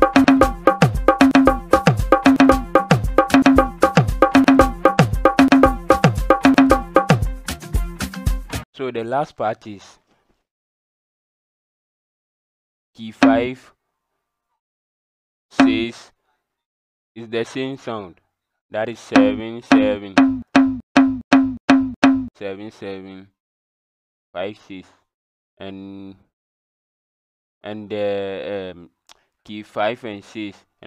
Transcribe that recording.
So the last part is key 5 6 is the same sound, that is 7 7 7 7 5 6, and the key 5 and 6